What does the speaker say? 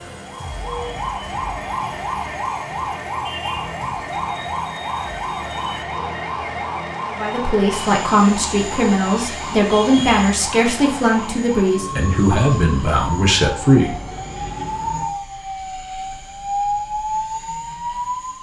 By the police like common street criminals, their golden banners scarcely flung to the breeze, and who had been bound were set free.